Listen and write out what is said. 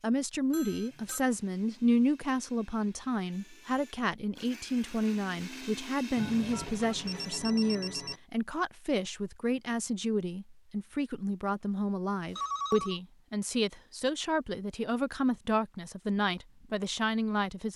A Mr. Moody of Sesmond, near Newcastle upon Tyne, had a cat in 1829, which had been in his possession for some years, and caught fish with great assiduity, and frequently brought them home alive. Witty, and seeth so sharply that he overcometh darkness of the night by the shining light of his